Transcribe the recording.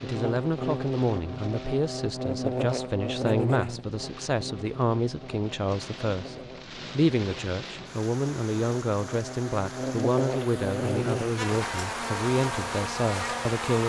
It is 11 o'clock in the morning, and the Pious sisters have just finished saying Mass for the success of the armies of King Charles I. Leaving the church, a woman and a young girl dressed in black, the one as a widow and the other as an orphan, have re-entered their cell. The King